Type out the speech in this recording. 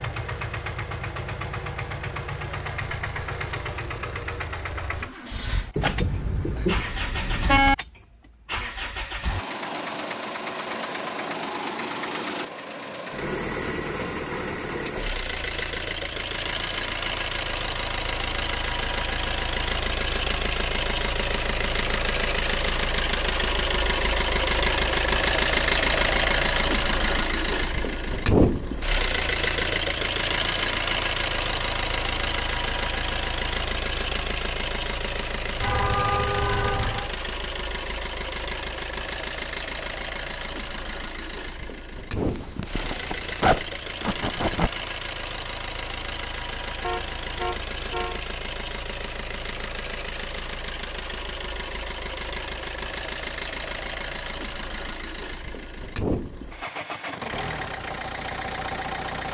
(no speech)